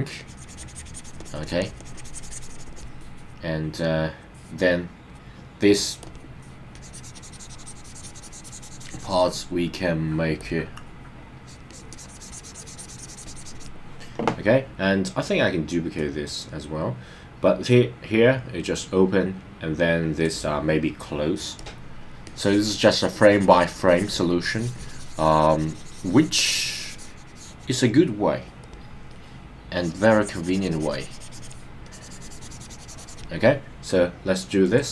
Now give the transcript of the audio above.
Okay, and then this part we can make it. Okay, and I think I can duplicate this as well, but here it just open, and then this maybe close. So this is just a frame by frame solution, which is a good way and very convenient way. Okay, so let's do this.